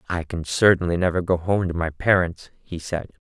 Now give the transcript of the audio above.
"I can certainly never go home to my parents," he said.